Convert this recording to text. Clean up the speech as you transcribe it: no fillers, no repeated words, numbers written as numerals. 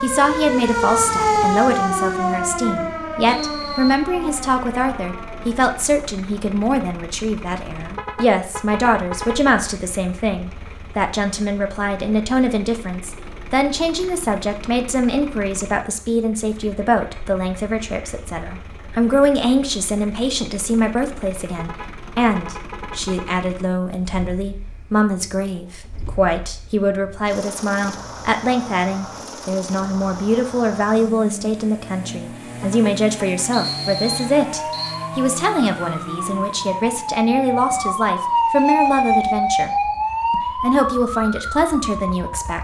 He saw he had made a false step and lowered himself in her esteem. Yet, remembering his talk with Arthur, he felt certain he could more than retrieve that error. "Yes, my daughters, which amounts to the same thing," that gentleman replied in a tone of indifference, then changing the subject, made some inquiries about the speed and safety of the boat, the length of her trips, etc. "I'm growing anxious and impatient to see my birthplace again, and," she added low and tenderly, "Mamma's grave." "Quite," he would reply with a smile, at length adding, "There is not a more beautiful or valuable estate in the country, as you may judge for yourself, for this is it." He was telling of one of these in which he had risked and nearly lost his life for mere love of adventure. "And hope you will find it pleasanter than you expect,"